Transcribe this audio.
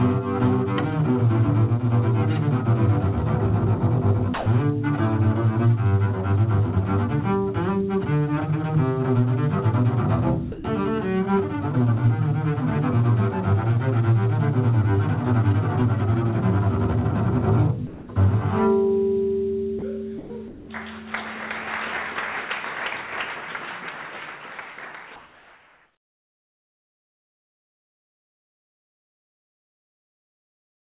(no speech)